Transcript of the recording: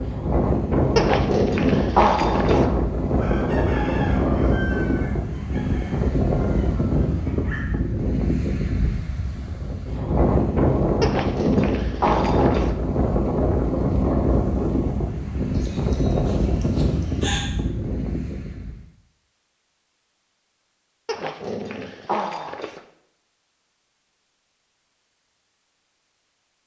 (no speech)